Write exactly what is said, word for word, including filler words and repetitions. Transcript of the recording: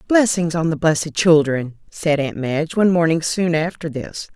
"Blessings on the blessed children," said Aunt Madge one morning soon after this.